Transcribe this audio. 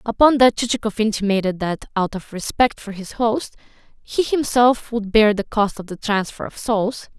Upon that, Chichikov intimated that, out of respect for his host, he himself would bear the cost of the transfer of souls,